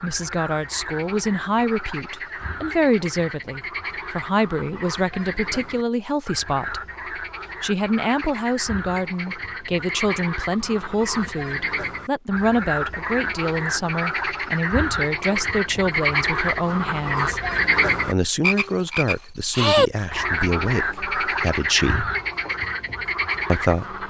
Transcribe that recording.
Mrs. Goddard's school was in high repute, and very deservedly, for Highbury was reckoned a particularly healthy spot. She had an ample house and garden, gave the children plenty of wholesome food, let them run about a great deal in the summer, and in winter dressed their chilblains with her own hands. And the sooner it grows dark, the sooner the ash will be awake, added she. I thought,